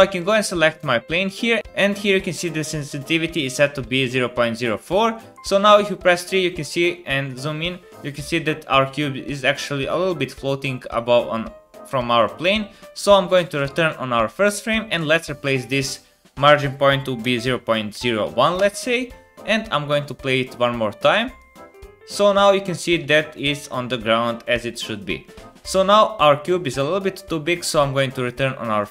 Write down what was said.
I can go and select my plane here, and here you can see the sensitivity is set to be 0.04. So now if you press 3, you can see and zoom in, you can see that our cube is actually a little bit floating above from our plane. So I'm going to return on our first frame, and let's replace this margin point to be 0.01, let's say, and I'm going to play it one more time. So now you can see that it's on the ground as it should be. So now our cube is a little bit too big, so I'm going to return on our